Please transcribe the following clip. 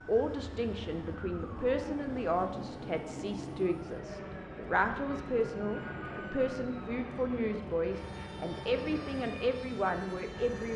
All distinction between the person and the artist had ceased to exist. The writer was personal, the person food for newsboys, and everything and everyone were everywhere.